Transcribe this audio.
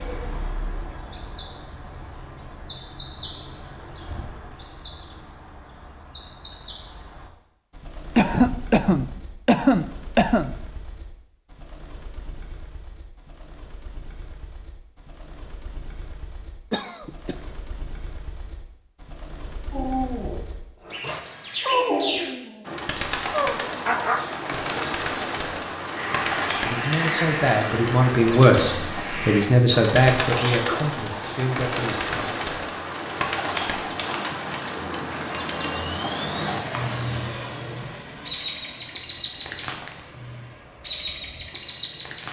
Never so bad, but it might have been worse. It is never so bad, but we are confident still that the next time.